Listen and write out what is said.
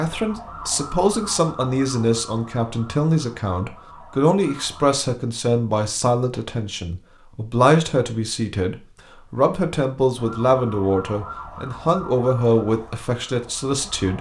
Catherine, supposing some uneasiness on Captain Tilney's account, could only express her concern by silent attention, obliged her to be seated, rubbed her temples with lavender water, and hung over her with affectionate solicitude.